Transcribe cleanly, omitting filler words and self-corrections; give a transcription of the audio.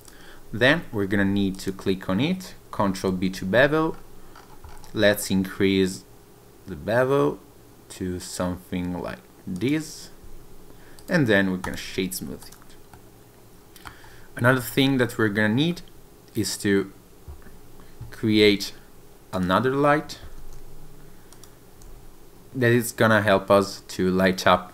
Then we're gonna need to click on it, Ctrl B to bevel. Let's increase the bevel to something like this, and then we're gonna shade smooth it. Another thing that we're gonna need is to create another light that is gonna help us to light up